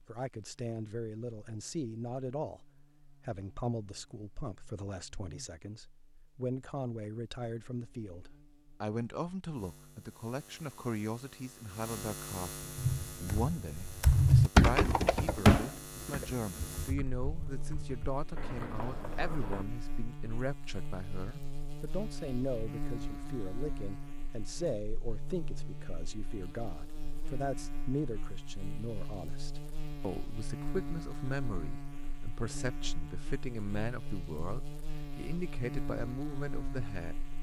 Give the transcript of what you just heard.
for I could stand very little and see not at all, having pummeled the school pump for the last 20 seconds, when Conway retired from the field. I went often to look at the collection of curiosities in Heidelberg Castle, and one day I surprised the keeper of it with my German. Do you know that since your daughter came out, everyone has been enraptured by her? But don't say no because you fear a licking, and say or think it's because you fear God, for that's neither Christian nor honest. Oh, with the quickness of memory and perception befitting a man of the world, he indicated by a movement of the head